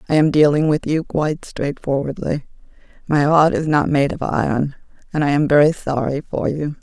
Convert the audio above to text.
I am dealing with you quite straightforwardly. My heart is not made of iron, and I am very sorry for you.